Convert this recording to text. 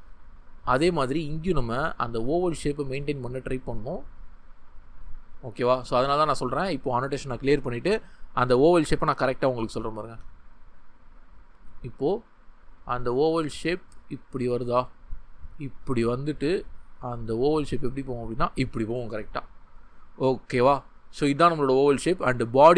அதே மாதிரி இங்கேயும் நம்ம அந்த ஓவல் ஷேப்பை மெயின்டைன் பண்ண ட்ரை பண்ணணும். ஓகேவா? ஸோ அதனால தான் நான் சொல்கிறேன், இப்போ அனோட்டேஷன் நான் கிளியர் பண்ணிவிட்டு அந்த ஓவல் ஷேப்பை நான் கரெக்டாக உங்களுக்கு சொல்கிறேன் பாருங்க. இப்போது அந்த ஓவல் ஷேப் இப்படி வருதா, இப்படி வந்துட்டு அந்த ஓவல் ஷேப் எப்படி போகும் அப்படின்னா இப்படி போகும் கரெக்டாக. ஓகேவா? ஸோ இதுதான் நம்மளோட ஓவல் ஷேப். And body